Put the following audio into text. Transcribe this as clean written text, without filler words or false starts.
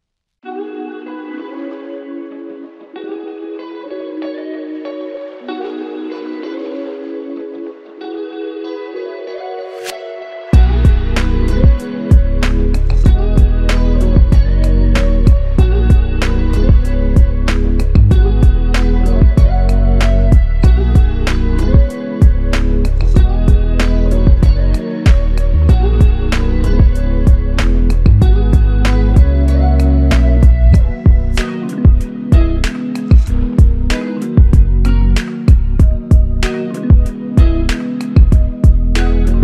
(no speech)